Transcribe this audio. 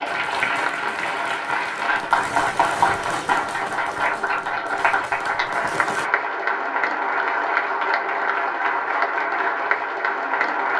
(no speech)